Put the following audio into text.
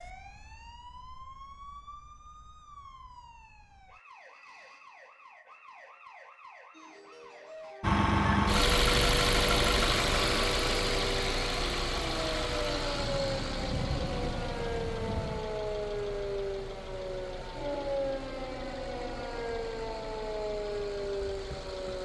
(no speech)